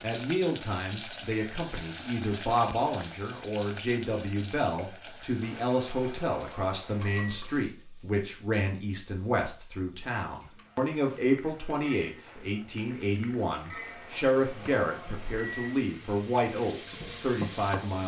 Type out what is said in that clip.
At mealtimes, they accompanied either Bob Bollinger or J.W. Bell to the Ellis Hotel across the main street, which ran east and west through town. Morning of April 28, 1881, Sheriff Garrett prepared to leave for White Oaks, 35 miles